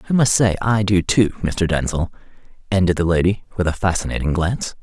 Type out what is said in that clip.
"I must say I do too, Mr. Denzil," ended the lady with a fascinating glance.